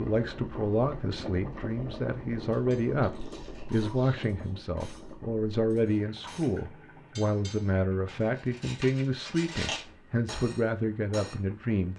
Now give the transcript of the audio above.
who likes to prolong his sleep, dreams that he's already up, is washing himself, or is already in school, while as a matter of fact he continues sleeping, hence would rather get up in a dream